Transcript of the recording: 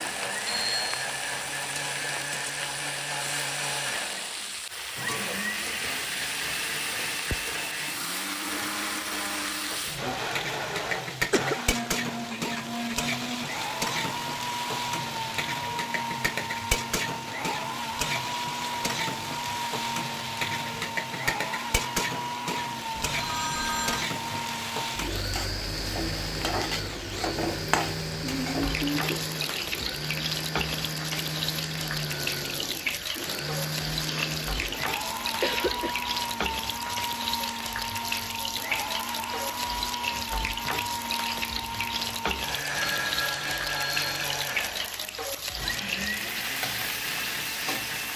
(no speech)